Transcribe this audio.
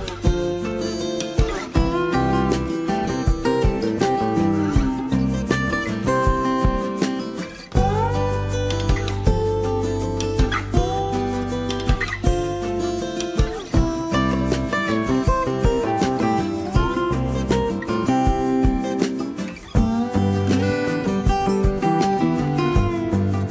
(no speech)